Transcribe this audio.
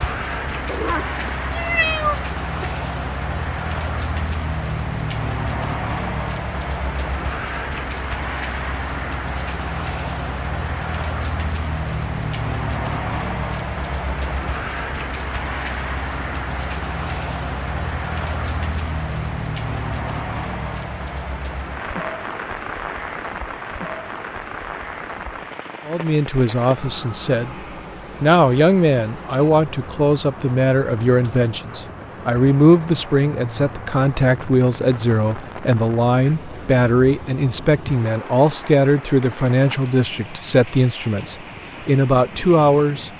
Called me into his office and said, "Now, young man, I want to close up the matter of your inventions." I removed the spring and set the contact wheels at 0, and the line, battery, and inspecting men all scattered through the financial district to set the instruments. In about 2 hours,